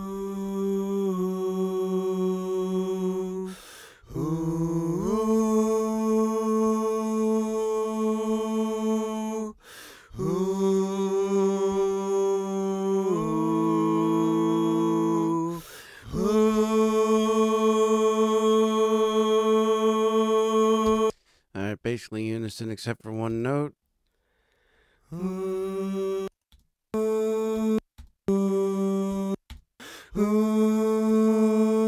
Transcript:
Basically unison except for one note.